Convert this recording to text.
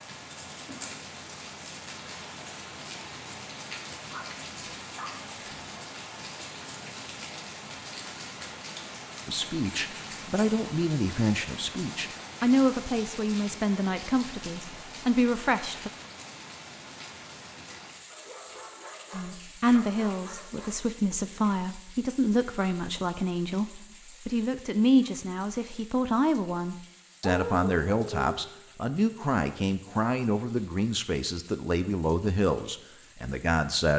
Speech, but I don't mean any fancy of speech. I know of a place where you may spend the night comfortably and be refreshed. And the hills with the swiftness of fire. He doesn't look very much like an angel, but he looked at me just now as if he thought I were one. Sat upon their hilltops, a new cry came crying over the green spaces that lay below the hills, and the gods said,